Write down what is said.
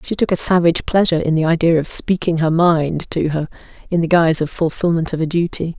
She took a savage pleasure in the idea of speaking her mind to her in the guise of fulfillment of a duty.